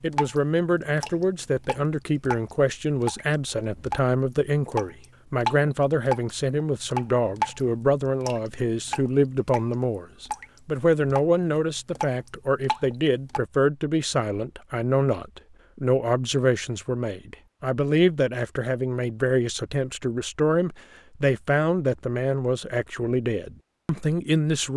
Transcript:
It was remembered afterwards that the underkeeper in question was absent at the time of the inquiry, my grandfather having sent him with some dogs to a brother-in-law of his who lived upon the moors. But whether no one noticed the fact, or if they did, preferred to be silent, I know not. No observations were made. I believe that after having made various attempts to restore him, they found that the man was actually dead. Something in this